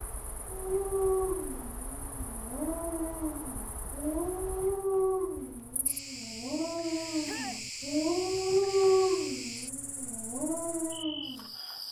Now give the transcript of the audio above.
(no speech)